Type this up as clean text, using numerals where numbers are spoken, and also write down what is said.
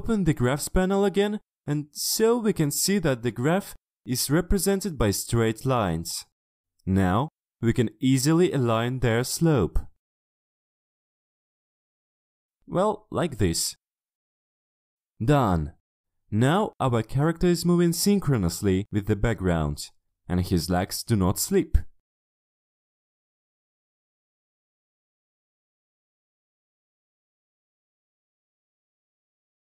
Open the graphs panel again, and so we can see that the graph is represented by straight lines. Now we can easily align their slope. Well, like this. Done. Now our character is moving synchronously with the background, and his legs do not slip.